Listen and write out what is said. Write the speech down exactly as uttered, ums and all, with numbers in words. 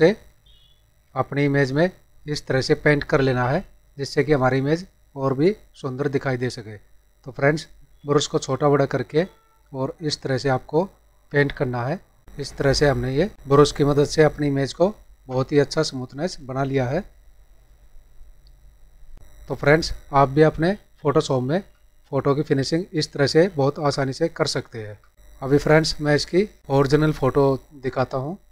से अपनी इमेज में इस तरह से पेंट कर लेना है, जिससे कि हमारी इमेज और भी सुंदर दिखाई दे सके। तो फ्रेंड्स, ब्रश को छोटा बड़ा करके और इस तरह से आपको पेंट करना है। इस तरह से हमने ये ब्रश की मदद से अपनी इमेज को बहुत ही अच्छा स्मूथनेस बना लिया है। तो फ्रेंड्स, आप भी अपने फोटोशॉप में फ़ोटो की फिनिशिंग इस तरह से बहुत आसानी से कर सकते हैं। अभी फ्रेंड्स, मैं इसकी ओरिजिनल फ़ोटो दिखाता हूँ।